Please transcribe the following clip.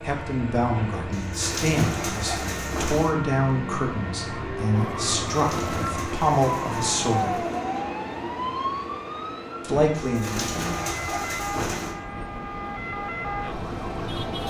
Captain Baumgarten stamped his feet, tore down curtains, and struck with the pommel of his sword. Likely